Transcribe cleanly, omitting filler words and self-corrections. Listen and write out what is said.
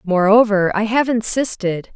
Moreover, I have insisted